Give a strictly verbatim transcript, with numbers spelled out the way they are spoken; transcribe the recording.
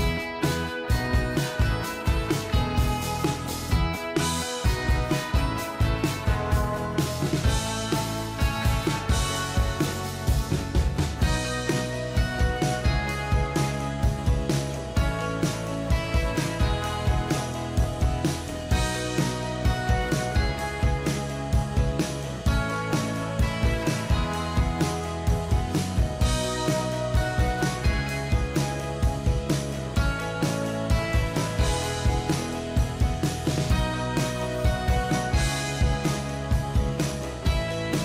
(no speech)